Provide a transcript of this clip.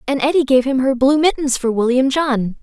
and Eddie gave him her blue mittens for William John.